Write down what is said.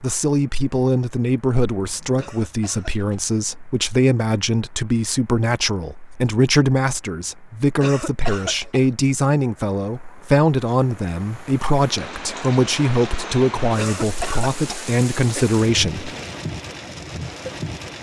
The silly people in the neighborhood were struck with these appearances, which they imagined to be supernatural, and Richard Masters, vicar of the parish, a designing fellow, founded on them a project from which he hoped to acquire both profit and consideration.